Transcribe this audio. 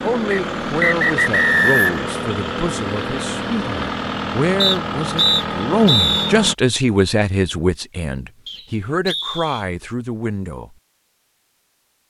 Only where was that rose for the bosom of his sweetheart? Where was it growing? Just as he was at his wit's end, he heard a cry through the window.